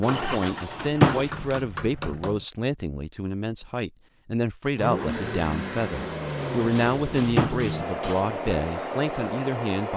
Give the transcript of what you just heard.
At one point, a thin white thread of vapor rose slantingly to an immense height, and then frayed out like a down feather. We were now within the embrace of a broad bay, flanked on either hand